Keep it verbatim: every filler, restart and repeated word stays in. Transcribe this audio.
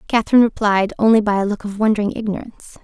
Catherine replied only by a look of wondering ignorance.